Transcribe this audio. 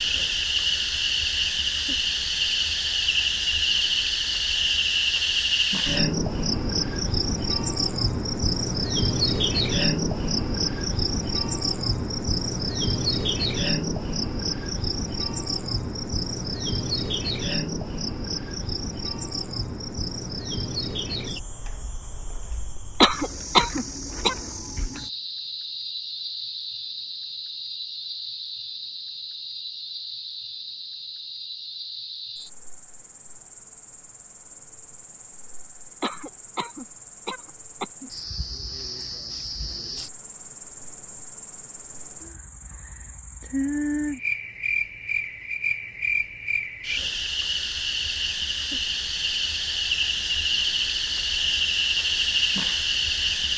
(no speech)